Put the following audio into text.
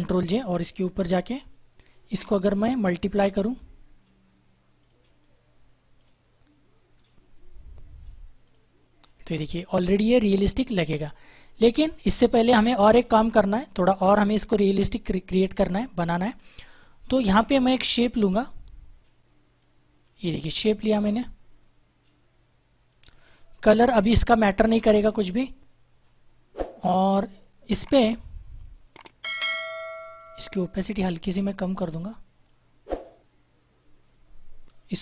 Ctrl J और इसके ऊपर जाके इसको अगर मैं मल्टीप्लाई करूं, तो देखिए ऑलरेडी ये रियलिस्टिक लगेगा। लेकिन इससे पहले हमें और एक काम करना है, थोड़ा और हमें इसको रियलिस्टिक क्रिएट करना है, बनाना है। तो यहाँ पे मैं एक शेप लूंगा, ये देखिए शेप लिया मैंने। कलर अभी इसका मैटर नहीं करेगा कुछ भी, और इस पे इसकी ओपेसिटी हल्की सी मैं कम कर दूंगा।